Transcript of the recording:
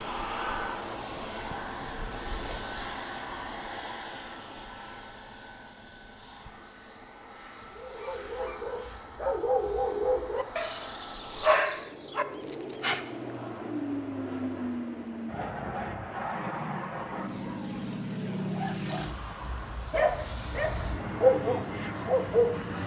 (no speech)